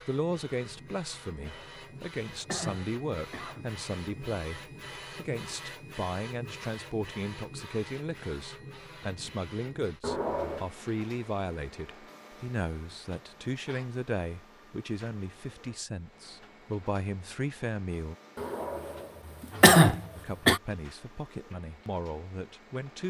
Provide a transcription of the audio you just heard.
The laws against blasphemy, against Sunday work and Sunday play, against buying and transporting intoxicating liquors and smuggling goods are freely violated. He knows that 2 shillings a day, which is only 50 cents, will buy him 3 fair meals, a couple of pennies for pocket money. Moral that when 2